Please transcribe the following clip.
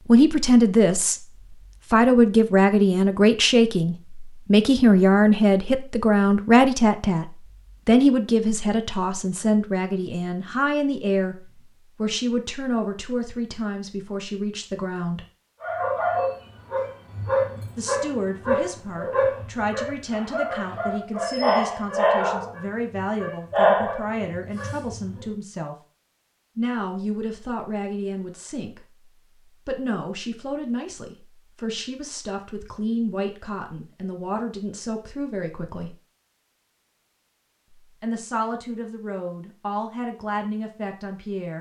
When he pretended this, Fido would give Raggedy Ann a great shaking, making her yarn head hit the ground ratty-tat-tat. Then he would give his head a toss and send Raggedy Ann high in the air, where she would turn over 2 or 3 times before she reached the ground. The steward, for his part, tried to pretend to the Count that he considered these consultations very valuable for the proprietor and troublesome to himself. Now you would have thought Raggedy Ann would sink. But no, she floated nicely, for she was stuffed with clean white cotton, and the water didn't soak through very quickly. And the solitude of the road all had a gladdening effect on Pierre.